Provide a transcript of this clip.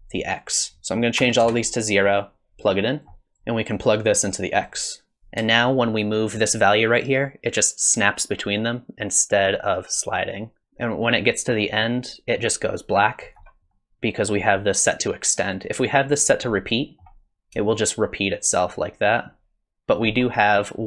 the x. So I'm going to change all of these to 0, plug it in, and we can plug this into the x. And now when we move this value right here, it just snaps between them instead of sliding. And when it gets to the end, it just goes black because we have this set to extend. If we have this set to repeat, it will just repeat itself like that. But we do have